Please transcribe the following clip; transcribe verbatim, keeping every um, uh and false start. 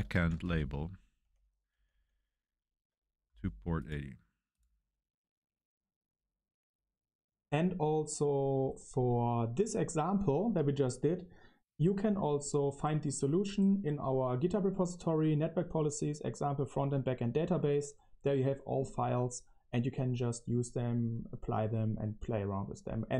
backend label to port eighty. And also for this example that we just did, you can also find the solution in our GitHub repository, network policies, example front and backend database. There you have all files and you can just use them, apply them, and play around with them. And